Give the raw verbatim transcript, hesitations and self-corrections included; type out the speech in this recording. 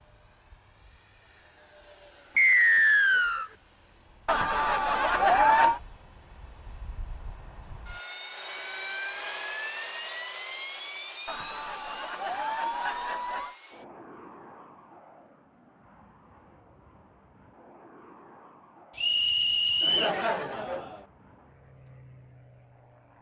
(no speech)